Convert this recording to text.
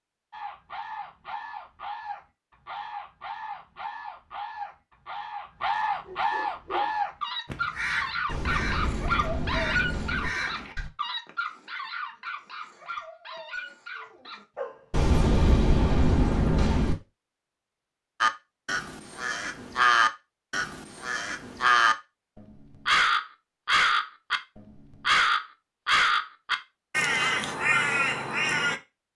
(no speech)